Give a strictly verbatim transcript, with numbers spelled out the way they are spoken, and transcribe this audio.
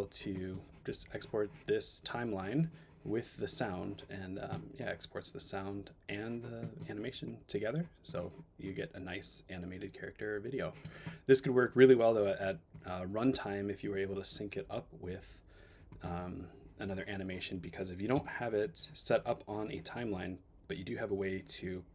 to just export this timeline with the sound, and um, yeah, exports the sound and the animation together, so you get a nice animated character video. This could work really well though at uh, runtime if you were able to sync it up with um, another animation, because if you don't have it set up on a timeline, but you do have a way to